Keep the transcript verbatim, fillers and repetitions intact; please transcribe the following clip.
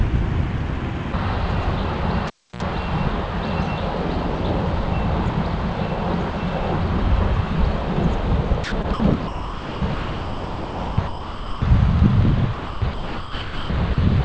(no speech)